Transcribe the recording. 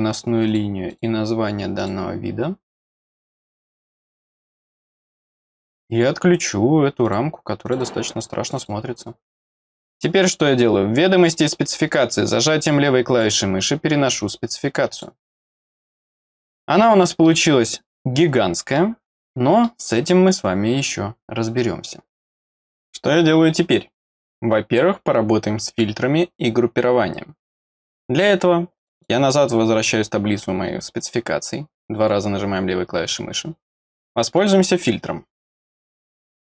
переносную линию и название данного вида. И отключу эту рамку, которая достаточно страшно смотрится. Теперь что я делаю? В ведомости и спецификации зажатием левой клавиши мыши переношу спецификацию. Она у нас получилась гигантская, но с этим мы с вами еще разберемся. Что я делаю теперь? Во-первых, поработаем с фильтрами и группированием. Для этого я назад возвращаюсь в таблицу моих спецификаций. 2 раза нажимаем левой клавишей мыши. Воспользуемся фильтром.